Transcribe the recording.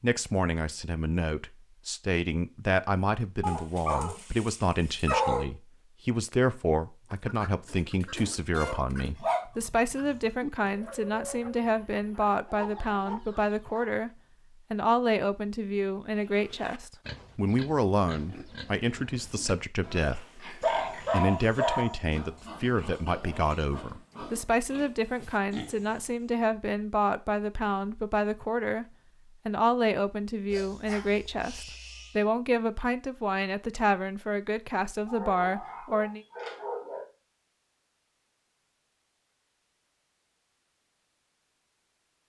Next morning I sent him a note stating that I might have been in the wrong, but it was not intentionally. He was therefore, I could not help thinking, too severe upon me. The spices of different kinds did not seem to have been bought by the pound, but by the quarter, and all lay open to view in a great chest. When we were alone, I introduced the subject of death, and endeavored to maintain that the fear of it might be got over. The spices of different kinds did not seem to have been bought by the pound, but by the quarter, and all lay open to view in a great chest. They won't give a pint of wine at the tavern for a good cast of the bar, or a